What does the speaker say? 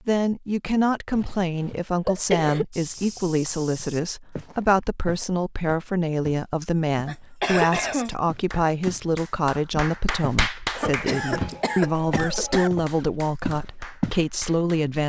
then you cannot complain if Uncle Sam is equally solicitous about the personal paraphernalia of the man who asks to occupy his little cottage on the Potomac," said the Idiot, revolver still leveled at Walcott. Kate slowly advanced